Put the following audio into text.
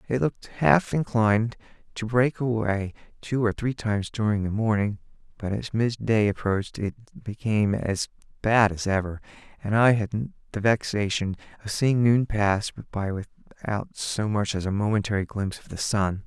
It looked half inclined to break away 2 or 3 times during the morning, but as midday approached, it became as bad as ever, and I had the vexation of seeing noon pass by without so much as a momentary glimpse of the sun.